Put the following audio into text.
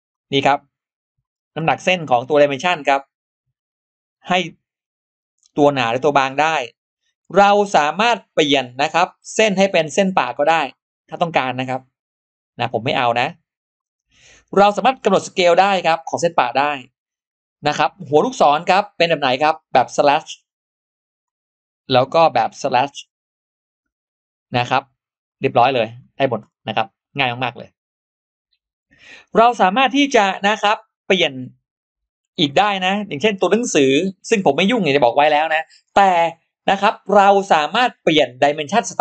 นี่ครับน้ำหนักเส้นของตัว dimension ครับให้ตัวหนาหรือตัวบางได้เราสามารถเปลี่ยนนะครับเส้นให้เป็นเส้นปากก็ได้ถ้าต้องการนะครับผมไม่เอานะเราสามารถกำหนดสเกลได้ครับของเส้นปากได้นะครับหัวลูกศรครับเป็นแบบไหนครับแบบ slash แล้วก็แบบ slash นะครับเรียบร้อยเลยได้หมดนะครับง่ายมากๆเลยเราสามารถที่จะนะครับเปลี่ยนอีกได้นะอย่างเช่นตัวหนังสือซึ่งผมไม่ยุ่งจะบอกไว้แล้วนะแต่นะครับเราสามารถเปลี่ยน dimension